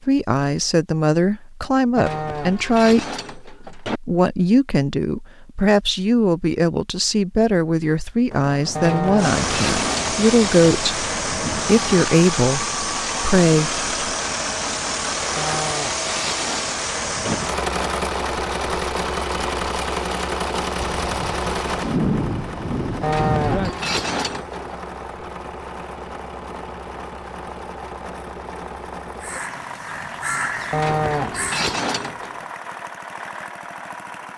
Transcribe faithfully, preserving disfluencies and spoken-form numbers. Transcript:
Three Eyes, said the mother, climb up and try what you can do. Perhaps you will be able to see better with your three eyes than one eye can. Little Goat, if you're able, pray.